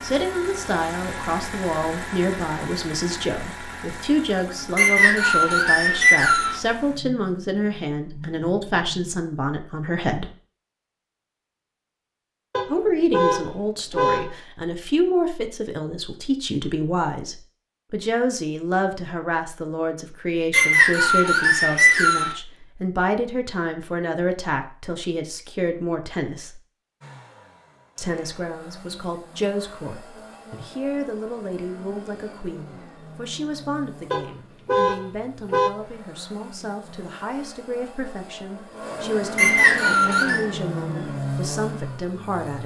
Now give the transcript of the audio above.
Sitting on the stile across the wall nearby was Mrs. Joe, with 2 jugs slung over her shoulder by a strap, several tin mugs in her hand, and an old-fashioned sunbonnet on her head. Overeating is an old story, and a few more fits of illness will teach you to be wise. But Josie loved to harass the lords of creation who asserted themselves too much, and bided her time for another attack till she had secured more tennis. Tennis grounds was called Joe's Court, and here the little lady ruled like a queen, for she was fond of the game, and being bent on developing her small self to the highest degree of perfection, she was to be found at every leisure moment with some victim hard at it.